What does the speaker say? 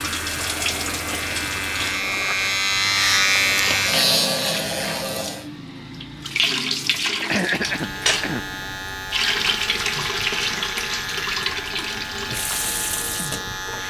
(no speech)